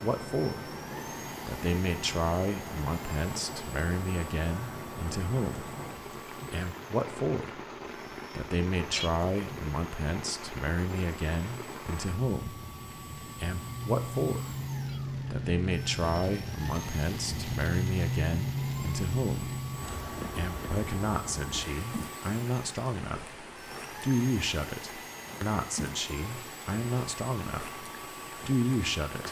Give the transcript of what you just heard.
What for? That they may try a month hence to marry me again, and to whom? And what for? That they may try a month hence to marry me again, and to whom? And what for? That they may try a month hence to marry me again, and to whom? And I cannot, said she. I am not strong enough. Do you shut it? Not, said she. I am not strong enough. Do you shut it?